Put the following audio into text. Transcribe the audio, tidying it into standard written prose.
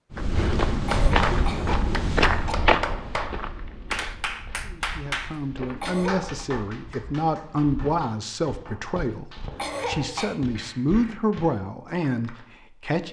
She had come to an unnecessary, if not unwise, self-betrayal. She suddenly smoothed her brow and, catching